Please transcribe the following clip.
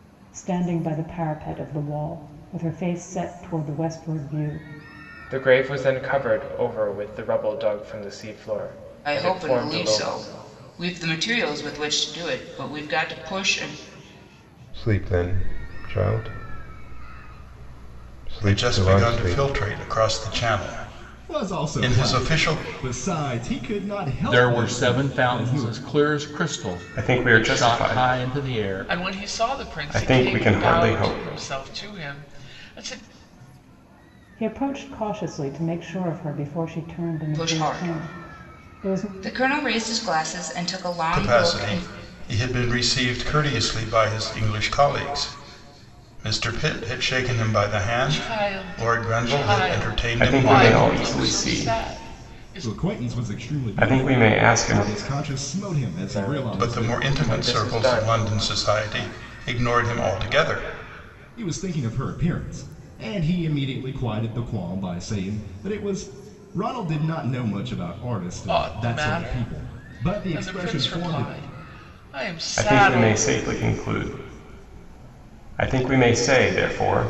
standing by the parapet of the wall, with her face set toward the westward view. The grave was then covered over with the rubble dug from the seafloor. I hope and believe so. We've the materials with which to do it, but we've got to push and... Sleep then, child. Sleep. Had just begun to filtrate across the channel. Was also in his official... Besides, he could not help... There were 7 fountains as clear as crystal. I think we are justified. Shot high into the air. And when he saw the prince, I think we can hardly hope. Himself to him and said... He approached cautiously to make sure of her before she turned and push hard. The colonel raised his glasses and took a long look. He had been received courteously by his English colleagues. Mr. Pitt had shaken him by the hand. Lord Grenville had entertained him. I think we may all easily see. His acquaintance was extremely beautiful. I think we may ask him. His conscience smote him as he realized. But the more intimate circles of London society ignored him altogether. He was thinking of her appearance, and he immediately quieted the qualm by saying that it was... Ronald did not know much about artists and that sort of people, but the expression formed it. I think we may safely conclude. I think we may say, therefore,